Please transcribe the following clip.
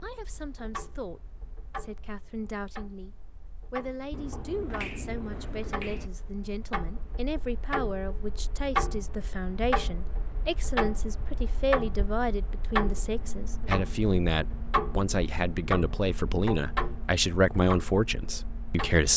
"I have sometimes thought," said Catherine doubtingly, "whether ladies do write so much better letters than gentlemen, in every power of which taste is the foundation. Excellence is pretty fairly divided between the sexes." I had a feeling that, once I had begun to play for Polina, I should wreck my own fortunes. "You care to